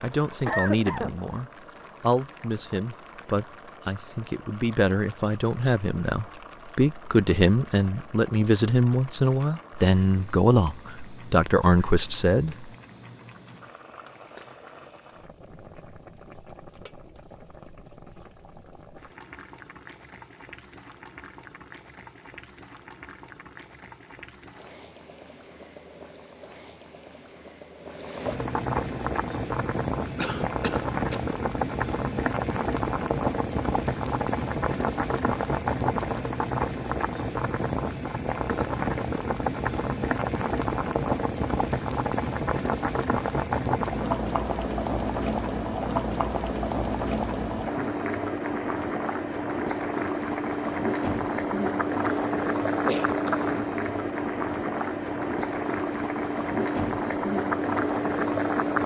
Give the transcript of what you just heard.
I don't think I'll need him anymore. I'll miss him, but I think it would be better if I don't have him now. Be good to him and let me visit him once in a while." "Then go along," Dr. Arnquist said.